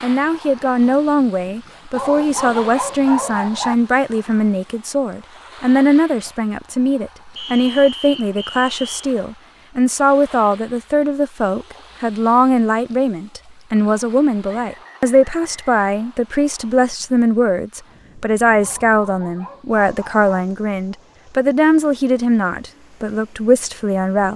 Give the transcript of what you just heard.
And now he had gone no long way, before he saw the westering sun shine brightly from a naked sword. And then another sprang up to meet it, and he heard faintly the clash of steel, and saw withal that the third of the folk had long and light raiment, and was a woman belike. As they passed by, the priest blessed them in words, but his eyes scowled on them, whereat the carline grinned. But the damsel heeded him not, but looked wistfully on Ralph.